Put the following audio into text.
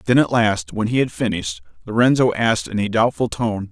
Then at last, when he had finished, Lorenzo asked in a doubtful tone,